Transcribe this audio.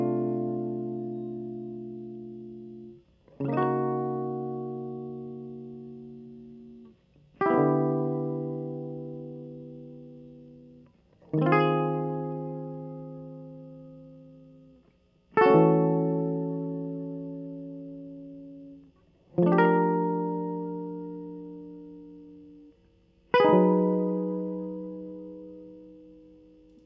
(no speech)